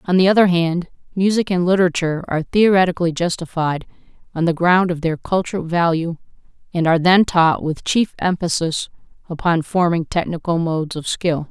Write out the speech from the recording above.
On the other hand, music and literature are theoretically justified on the ground of their cultural value and are then taught with chief emphasis upon forming technical modes of skill.